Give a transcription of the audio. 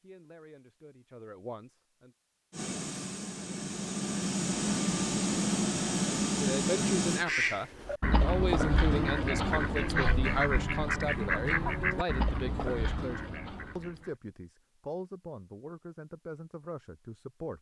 He and Larry understood each other at once, and the adventures in Africa, always including endless conflicts with the Irish constabulary, delighted the big boyish clergyman. Soldier's deputies calls upon the workers and the peasants of Russia to support